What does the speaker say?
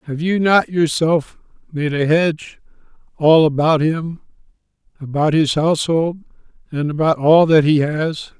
Have you not yourself made a hedge all about him, about his household, and about all that he has?